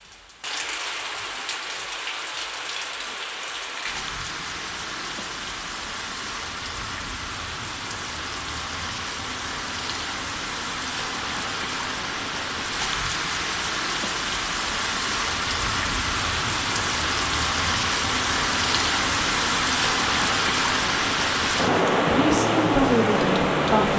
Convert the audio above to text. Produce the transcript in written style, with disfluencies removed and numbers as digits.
We seem to be talking